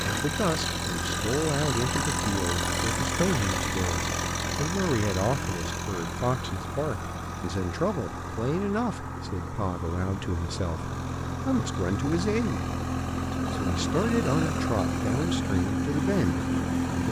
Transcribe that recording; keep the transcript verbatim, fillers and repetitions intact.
The dusk would stole out into the field where the Stonehenge was, and where we had oftenest heard foxes bark. "He's in trouble, plain enough," said Pod aloud to himself. "I must run to his aid." So he started on a trot downstream to the bend.